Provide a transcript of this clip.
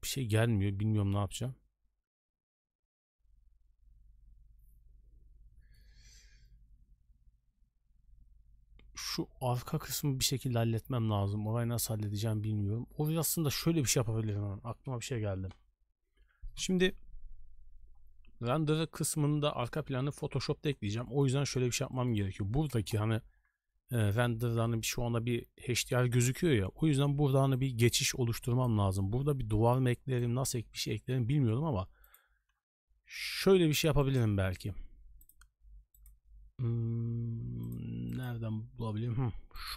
Bir şey gelmiyor. Bilmiyorum ne yapacağım. Şu arka kısmı bir şekilde halletmem lazım. Orayı nasıl halledeceğim bilmiyorum. Orayı aslında şöyle bir şey yapabilirim. Aklıma bir şey geldi. Şimdi render kısmında arka planı Photoshop'ta ekleyeceğim. O yüzden şöyle bir şey yapmam gerekiyor. Buradaki hani render'dan şu anda bir HDR gözüküyor ya. O yüzden burada hani bir geçiş oluşturmam lazım. Burada bir duvar mı eklerim, nasıl bir şey eklerim bilmiyorum ama şöyle bir şey yapabilirim belki. Nereden bulabilirim?